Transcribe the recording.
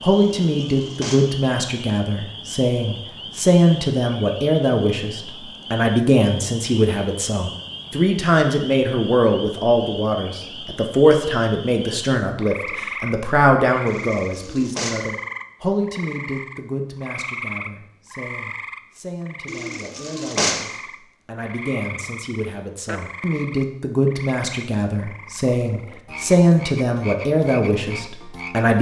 Holy to me did the good master gather, saying, Say unto them whate'er thou wishest. And I began, since he would have it so. 3 times it made her whirl with all the waters. At the 4th time it made the stern uplift, and the prow downward go, as pleased another. Holy to me did the good master gather, saying, Say unto them whate'er thou wishest. And I began, since he would have it so. To me did the good master gather, saying, Say unto them whate'er thou wishest. And I